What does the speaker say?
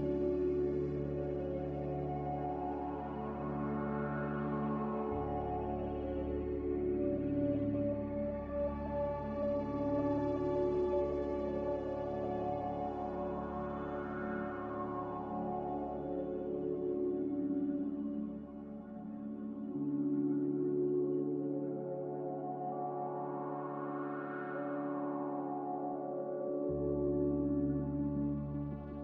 (no speech)